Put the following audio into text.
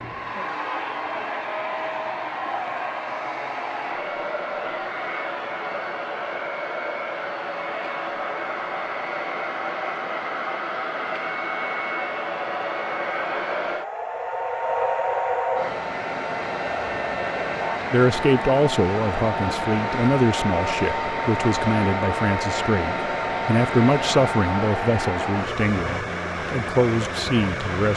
There escaped also of Hawkins's fleet another small ship, which was commanded by Francis Drake, and after much suffering both vessels reached England and closed sea to the rescue.